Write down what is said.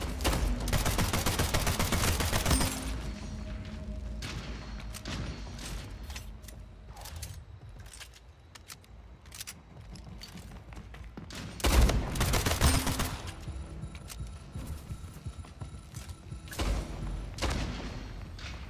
(no speech)